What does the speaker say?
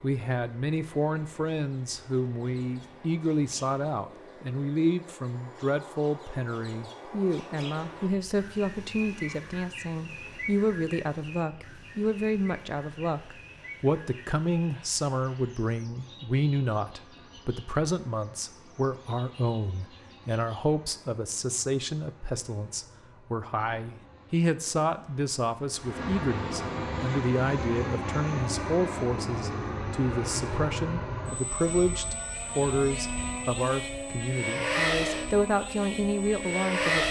We had many foreign friends whom we eagerly sought out and relieved from dreadful penury. You, Emma, who have so few opportunities of dancing. You were really out of luck. You were very much out of luck. What the coming summer would bring, we knew not, but the present months were our own, and our hopes of a cessation of pestilence were high. He had sought this office with eagerness, under the idea of turning his whole forces to the suppression of the privileged orders of our community. Though without feeling any real alarm for her